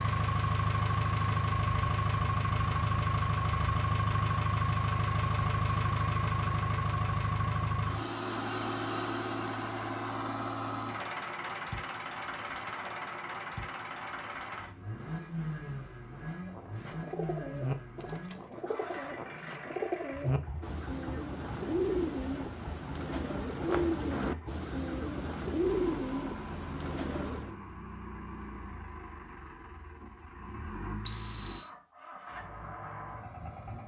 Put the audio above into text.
(no speech)